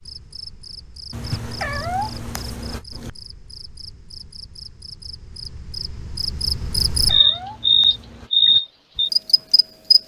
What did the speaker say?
(no speech)